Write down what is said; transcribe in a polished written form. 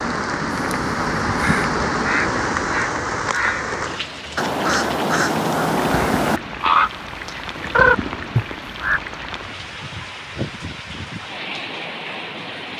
(no speech)